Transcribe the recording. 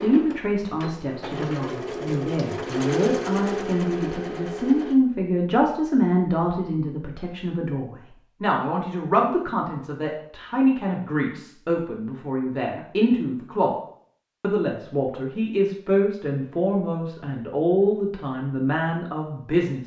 We retraced our steps to the lobby, and there, alert-eyed Kennedy detected a slinking figure just as a man darted into the protection of a doorway. Now, I want you to rub the contents of that tiny can of grease open before you there into the claw. Nevertheless, Walter, he is first and foremost and all the time the man of business.